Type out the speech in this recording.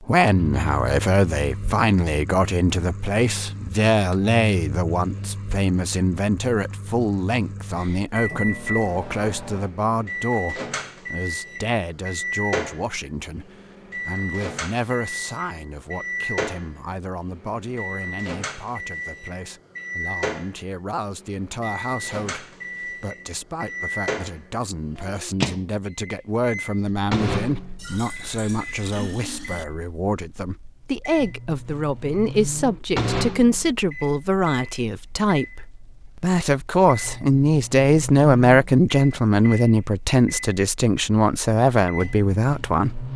When, however, they finally got into the place, there lay the once famous inventor at full length on the oaken floor close to the barred door, as dead as George Washington, and with never a sign of what killed him, either on the body or in any part of the place. Alarmed, he aroused the entire household, but despite the fact that a dozen persons endeavoured to get word from the man within, not so much as a whisper rewarded them. The egg of the robin is subject to considerable variety of type. But, of course, in these days no American gentleman with any pretence to distinction whatsoever would be without one.